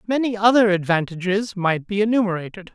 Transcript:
Many other advantages might be enumerated.